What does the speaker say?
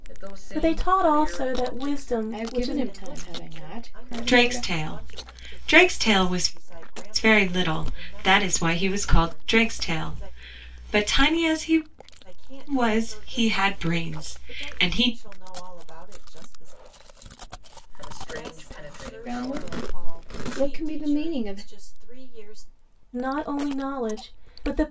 But they taught also that wisdom, which is Drake's Tale. Drake's Tale was very little. That is why he was called Drake's Tale. But tiny as he was, he had brains, and he what can be the meaning of not only knowledge, but the